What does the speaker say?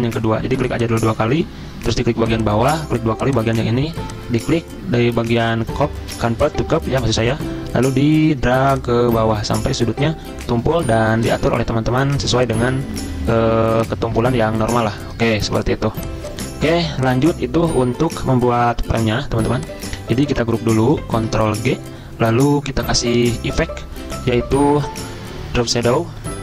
yang kedua. Jadi klik aja dulu 2 kali, terus diklik bagian bawah, klik 2 kali bagian yang ini, diklik dari bagian convert to curve ya maksud saya, lalu di drag ke bawah sampai sudutnya tumpul dan diatur oleh teman-teman sesuai dengan ketumpulan yang normal lah. Oke, seperti itu. Oke, lanjut itu untuk membuat frame-nya teman-teman. Jadi kita grup dulu, Ctrl G, lalu kita kasih efek yaitu drop shadow.